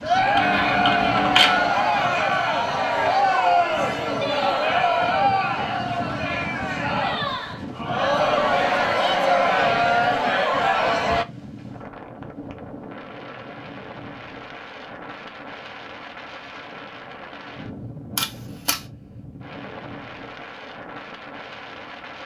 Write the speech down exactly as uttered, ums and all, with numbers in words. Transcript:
(no speech)